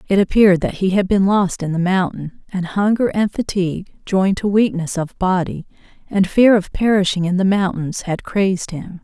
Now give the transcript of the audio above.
It appeared that he had been lost in the mountain, and hunger and fatigue, joined to weakness of body, and fear of perishing in the mountains, had crazed him.